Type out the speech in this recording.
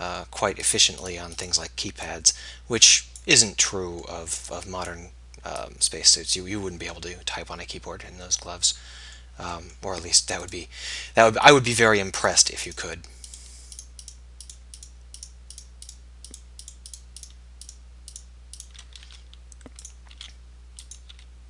quite efficiently on things like keypads, which isn't true of modern spacesuits. You wouldn't be able to type on a keyboard in those gloves, or at least I would be very impressed if you could.